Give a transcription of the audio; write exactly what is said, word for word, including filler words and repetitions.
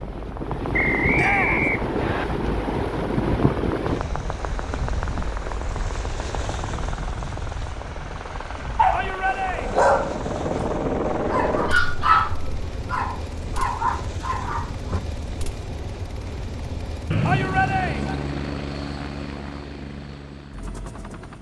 Are you ready?